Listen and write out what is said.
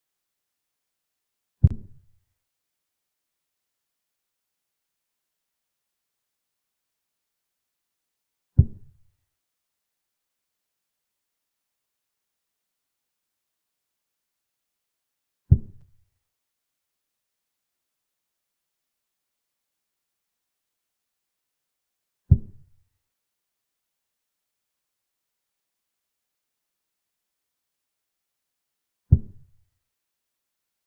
(no speech)